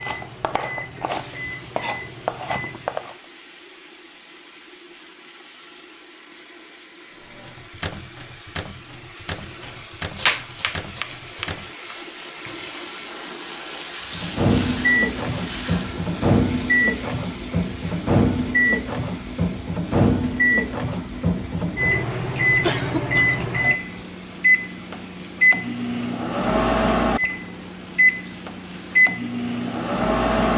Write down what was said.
(no speech)